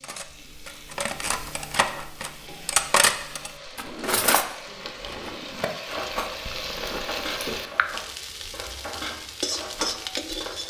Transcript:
(no speech)